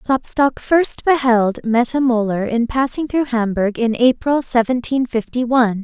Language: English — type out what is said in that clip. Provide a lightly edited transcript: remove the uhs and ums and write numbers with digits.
Klopstock first beheld Meta Möller in passing through Hamburg in April 1751.